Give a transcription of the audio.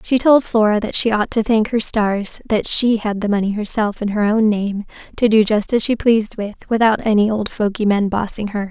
She told Flora that she ought to thank her stars that she had the money herself in her own name to do just as she pleased with, without any old fogey men bossing her.